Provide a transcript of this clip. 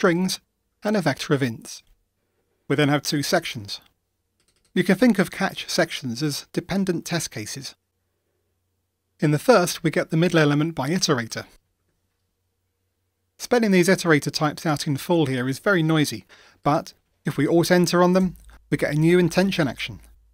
strings, and a vector of ints. We then have two sections. You can think of catch sections as dependent test cases. In the first, we get the middle element by iterator. Spelling these iterator types out in full here is very noisy, but if we auto-enter on them, we get a new intention action.